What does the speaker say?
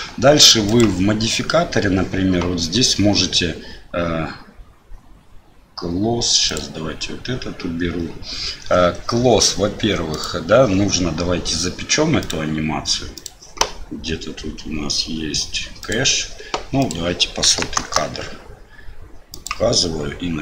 Дальше вы в модификаторе, например, вот здесь можете close, сейчас давайте вот этот уберу. Close, во-первых, да, нужно, давайте запечем эту анимацию. Где-то тут у нас есть кэш. Ну, давайте посмотрим кадр. Указываю и